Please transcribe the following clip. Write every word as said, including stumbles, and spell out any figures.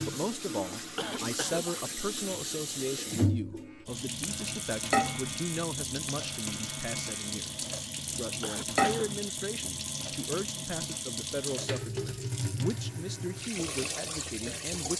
But most of all, I sever a personal association with you of the deepest affection which you know has meant much to me these past seven years. Throughout your entire administration, to urge the passage of the federal suffrage act, which Mister Hughes was advocating and which